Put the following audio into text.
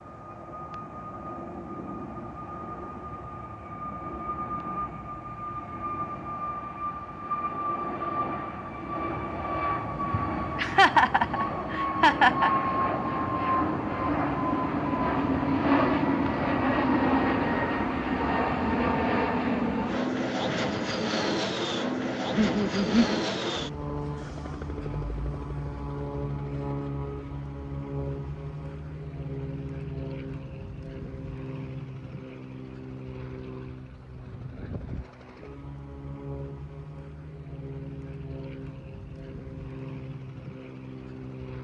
(no speech)